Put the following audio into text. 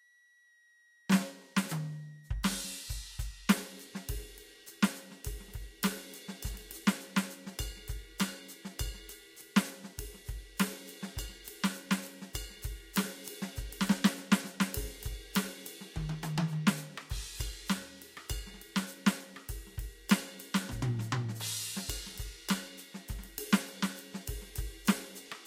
(no speech)